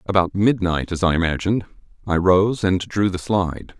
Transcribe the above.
About midnight, as I imagined, I rose and drew the slide.